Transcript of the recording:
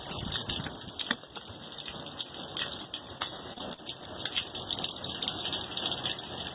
(no speech)